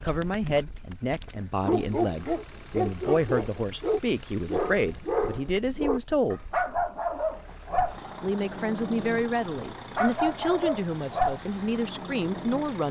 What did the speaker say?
cover my head and neck and body and legs." When the boy heard the horse speak, he was afraid, but he did as he was told. "Will you make friends with me very readily? And the few children to whom I've spoken have neither screamed nor run